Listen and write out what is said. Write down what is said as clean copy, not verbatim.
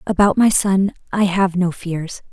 About my son, I have no fears.